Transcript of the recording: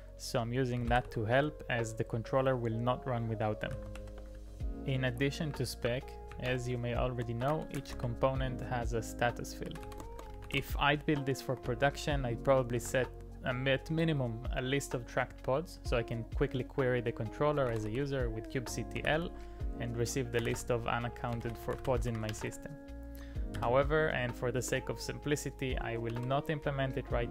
so I'm using that to help, as the controller will not run without them. In addition to spec, as you may already know, each component has a status field. If I'd build this for production, I'd probably set at minimum a list of tracked pods, so I can quickly query the controller as a user with kubectl and receive the list of unaccounted for pods in my system. However, and for the sake of simplicity, I will not implement it right